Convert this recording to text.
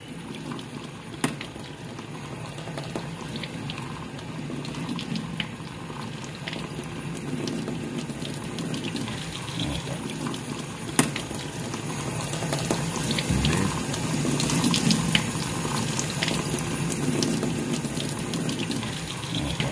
(no speech)